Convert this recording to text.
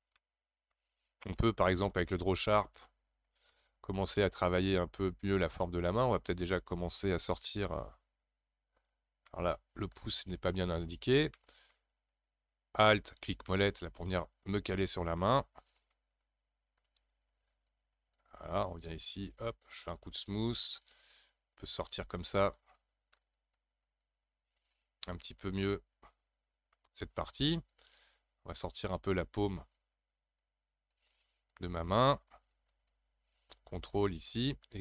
On peut par exemple avec le draw sharp commencer à travailler un peu mieux la forme de la main. On va peut-être déjà commencer à sortir. Alors là, le pouce n'est pas bien indiqué. Alt, clic molette, là pour venir me caler sur la main. Voilà, on vient ici, hop, je fais un coup de smooth. On peut sortir comme ça. Un petit peu mieux cette partie. On va sortir un peu la paume de ma main. CTRL ici,